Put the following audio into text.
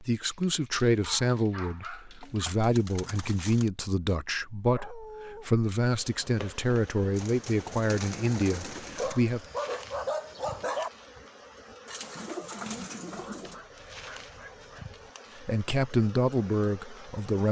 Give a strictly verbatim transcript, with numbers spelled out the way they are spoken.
The exclusive trade of sandalwood was valuable and convenient to the Dutch, but from the vast extent of territory lately acquired in India, we have and Captain Doddelberg of the